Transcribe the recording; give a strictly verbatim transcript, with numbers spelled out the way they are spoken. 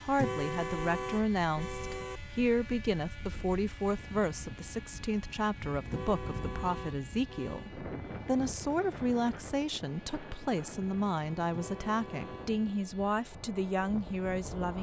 Hardly had the rector announced, "Here beginneth the forty-fourth verse of the sixteenth chapter of the book of the prophet Ezekiel," than a sort of relaxation took place in the mind I was attacking. His wife to the young hero's loving